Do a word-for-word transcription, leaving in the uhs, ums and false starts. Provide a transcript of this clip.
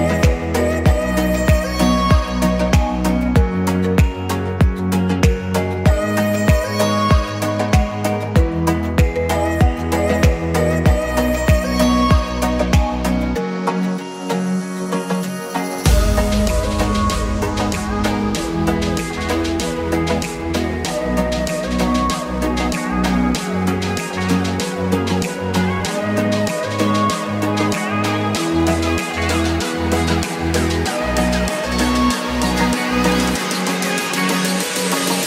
(no speech)